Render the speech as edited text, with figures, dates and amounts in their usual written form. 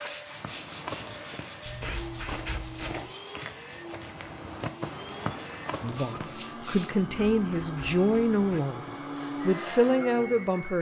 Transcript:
Buck could contain his joy no longer. With filling out a bumper